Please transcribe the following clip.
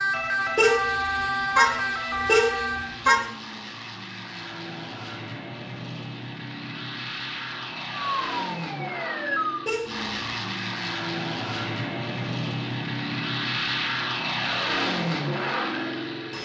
(no speech)